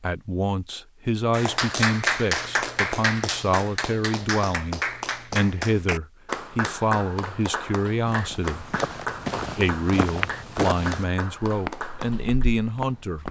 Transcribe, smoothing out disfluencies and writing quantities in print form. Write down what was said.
At once his eyes became fixed upon the solitary dwelling, and hither he followed his curiosity. A real blind man's rope! An Indian hunter!